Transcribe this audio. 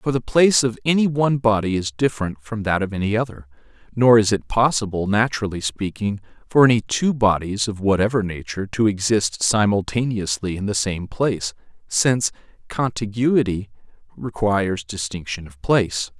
For the place of any one body is different from that of any other, nor is it possible, naturally speaking, for any two bodies of whatever nature to exist simultaneously in the same place, since contiguity requires distinction of place.